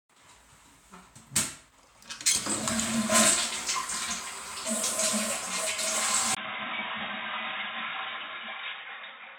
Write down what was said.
(no speech)